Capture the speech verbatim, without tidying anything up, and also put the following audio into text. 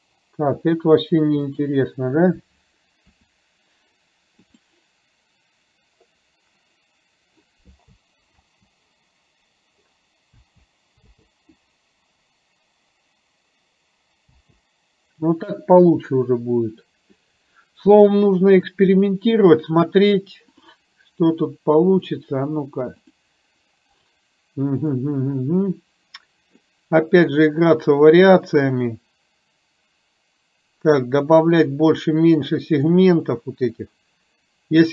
Так, это вообще неинтересно, да? Ну так получше уже будет. Словом, нужно экспериментировать, смотреть, что тут получится. А ну-ка. Опять же играться вариациями. Как добавлять больше-меньше сегментов вот этих. Если